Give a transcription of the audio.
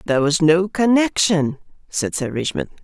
"There was no connection," said Sir Richmond.